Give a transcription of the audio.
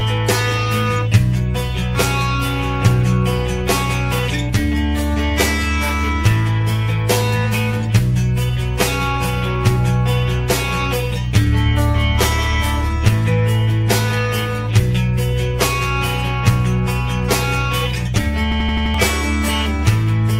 (no speech)